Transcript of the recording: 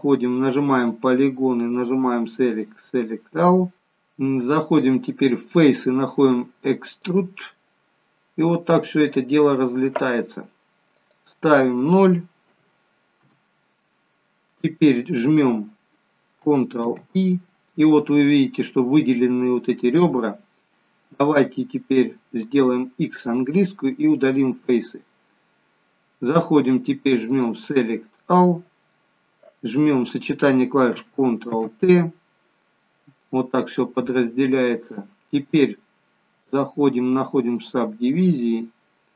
Входим, нажимаем полигон и нажимаем Select All. Заходим теперь в Face и находим Extrude. И вот так все это дело разлетается. Ставим 0. Теперь жмем Ctrl-I. И вот вы видите, что выделены вот эти ребра. Давайте теперь сделаем X английскую и удалим фейсы. Заходим, теперь жмем Select All. Жмем сочетание клавиш Ctrl-T. Вот так все подразделяется. Теперь заходим, находим Subdivизии.